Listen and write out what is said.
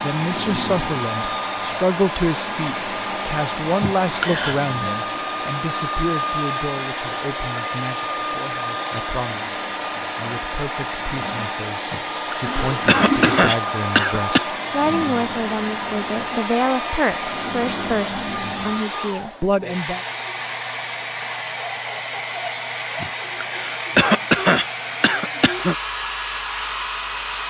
Then Mr. Sutherland struggled to his feet, cast one last look around him, and disappeared through a door which had opened like magic before him. "I promise," and with perfect peace in her face, she pointed to the dagger in her breast. Riding northward on this visit, the Vale of Perth first burst on his view. Blood and